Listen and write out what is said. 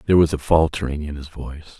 There was a faltering in his voice.